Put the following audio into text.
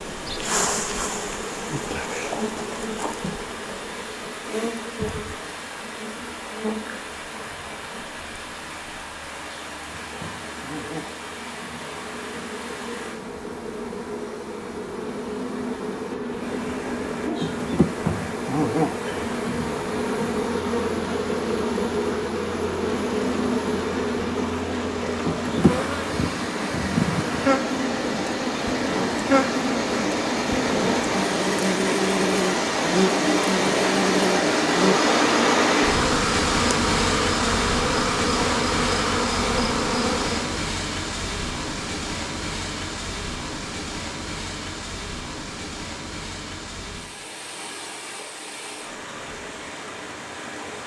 (no speech)